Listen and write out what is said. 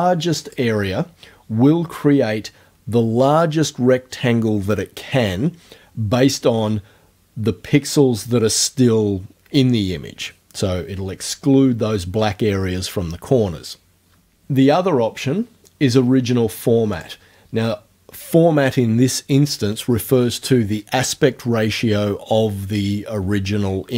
largest area will create the largest rectangle that it can based on the pixels that are still in the image. So it'll exclude those black areas from the corners. The other option is original format. Now, format in this instance refers to the aspect ratio of the original image.